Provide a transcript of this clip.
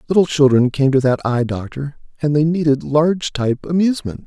Little children came to that eye doctor, and they needed large-type amusement.